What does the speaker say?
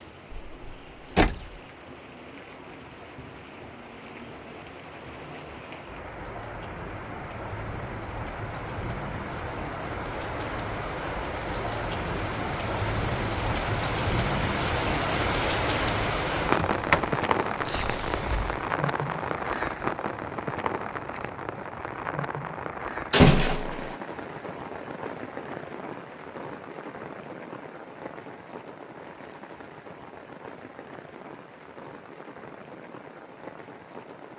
(no speech)